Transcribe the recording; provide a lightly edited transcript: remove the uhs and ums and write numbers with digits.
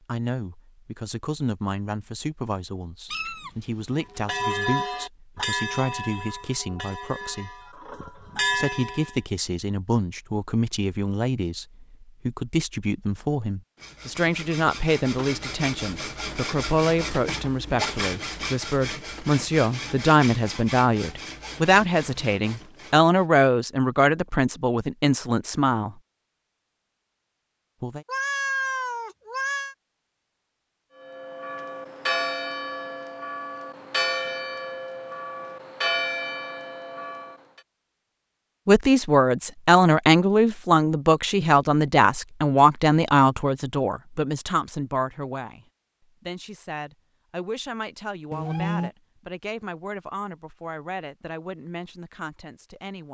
I know, because a cousin of mine ran for supervisor once, and he was licked out of his boots because he tried to do his kissing by proxy. Said he'd give the kisses in a bunch to a committee of young ladies, who could distribute them for him. The stranger did not pay them the least attention, but Cropole approached him respectfully, whispered, "Monsieur, the diamond has been valued." Without hesitating, Eleanor rose and regarded the principal with an insolent smile. Will they... With these words, Eleanor angrily flung the book she held on the desk and walked down the aisle towards the door, but Miss Thompson barred her way. Then she said, "I wish I might tell you all about it, but I gave my word of honor before I read it that I wouldn't mention the contents to anyone.